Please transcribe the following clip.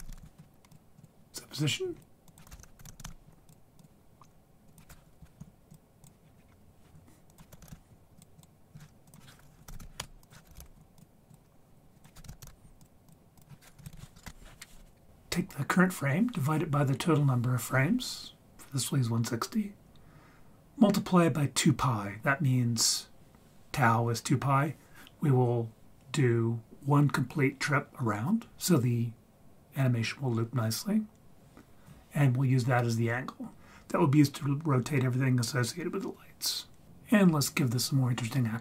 Is that position? Take the current frame, divide it by the total number of frames. This leaves 160. Multiply it by 2 pi. That means tau is 2 pi. We will do 1 complete trip around, so the animation will loop nicely. And we'll use that as the angle. That will be used to rotate everything associated with the lights. And let's give this some more interesting action.